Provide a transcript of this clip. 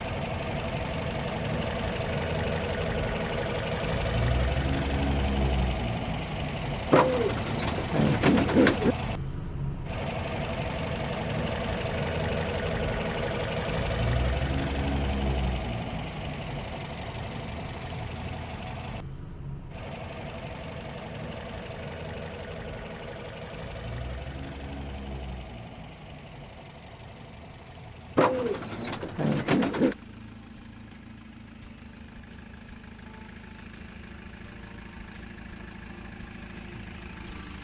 (no speech)